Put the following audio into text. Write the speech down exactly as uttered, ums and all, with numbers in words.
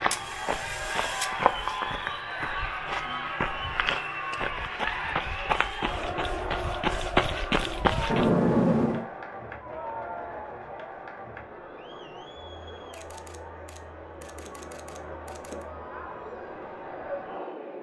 (no speech)